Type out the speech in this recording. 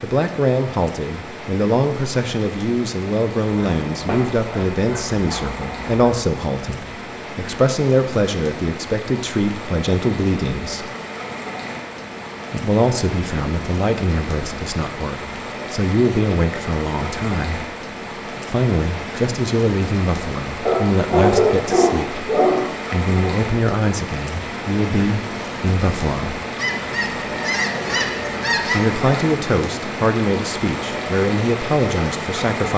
The black ram halted, and the long procession of ewes and well-grown lambs moved up in a dense semicircle, and also halted, expressing their pleasure at the expected treat by gentle bleatings. It will also be found that the light in your berths does not work, so you will be awake for a long time. Finally, just as you are leaving Buffalo, you will at last get to sleep, and when you open your eyes again, you will be in Buffalo. In reply to a toast, Hardy made a speech wherein he apologized for sacrificing